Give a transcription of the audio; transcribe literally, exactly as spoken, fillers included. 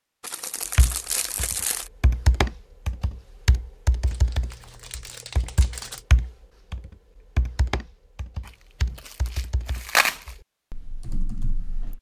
(no speech)